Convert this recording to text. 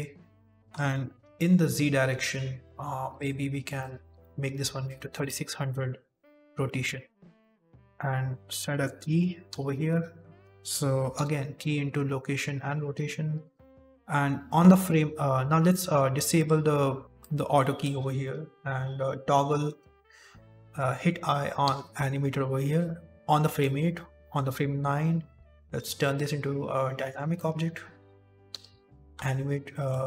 and in the Z direction, maybe we can make this one into 3600 rotation and set a key over here. So again, key into location and rotation, and on the frame, now let's disable the auto key over here and toggle hit I on animator over here on the frame 8, on the frame 9. Let's turn this into a dynamic object, animate